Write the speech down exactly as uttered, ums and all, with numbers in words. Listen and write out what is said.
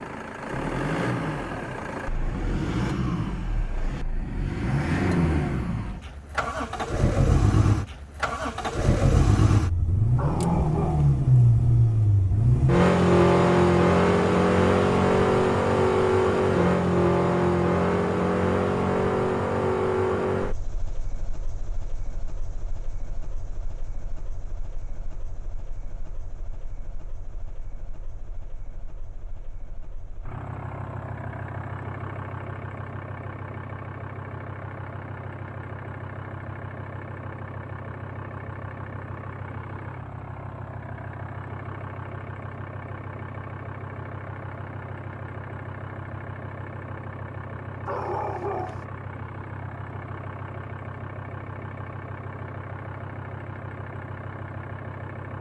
(no speech)